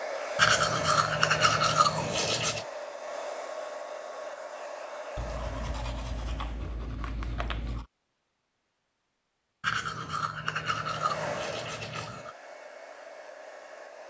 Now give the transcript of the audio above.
(no speech)